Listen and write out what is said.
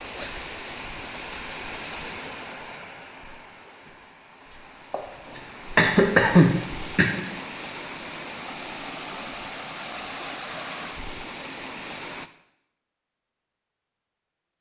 (no speech)